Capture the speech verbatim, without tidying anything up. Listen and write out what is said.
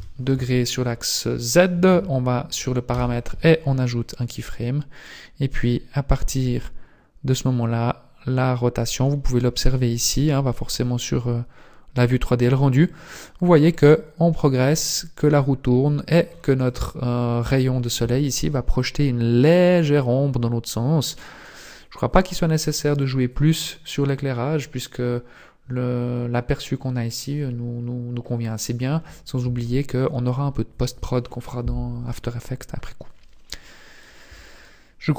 degrés sur l'axe Z, on va sur le paramètre et on ajoute un keyframe. Et puis à partir de ce moment-là, la rotation, vous pouvez l'observer ici, hein, pas forcément sur euh, la vue trois D le rendu. Vous voyez que on progresse, que la roue tourne et que notre euh, rayon de soleil ici va projeter une légère ombre dans l'autre sens. Je ne crois pas qu'il soit nécessaire de jouer plus sur l'éclairage puisque l'aperçu qu'on a ici nous, nous, nous convient assez bien, sans oublier qu'on aura un peu de post-prod qu'on fera dans After Effects après coup.